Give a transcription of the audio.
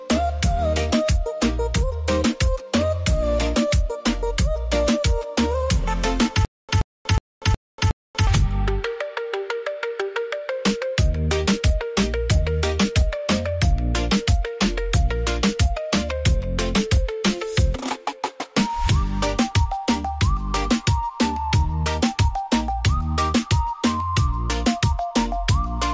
(no speech)